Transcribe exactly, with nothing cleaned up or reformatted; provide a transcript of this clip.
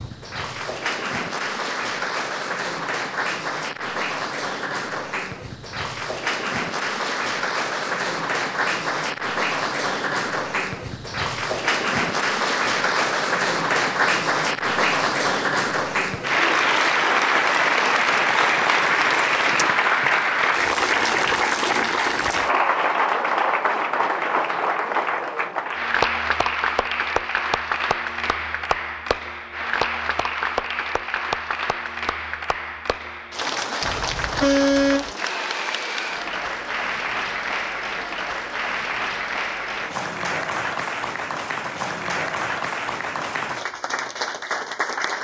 (no speech)